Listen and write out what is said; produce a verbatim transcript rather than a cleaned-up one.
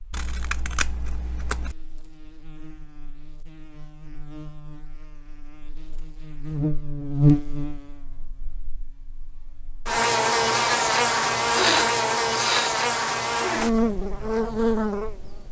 (no speech)